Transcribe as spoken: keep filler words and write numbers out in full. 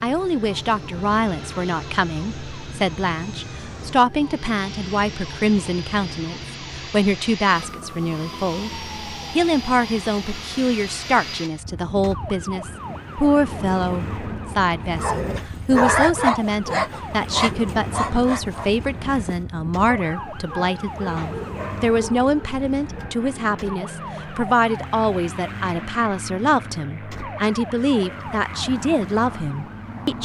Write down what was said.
"I only wish Doctor Rylance were not coming," said Blanche, stopping to pant and wipe her crimson countenance when her two baskets were nearly full. "He'll impart his own peculiar starchiness to the whole business." "Poor fellow," sighed Bessie, who was so sentimental that she could but suppose her favorite cousin a martyr to blighted love. There was no impediment to his happiness, provided always that Ida Palliser loved him, and he believed that she did love him.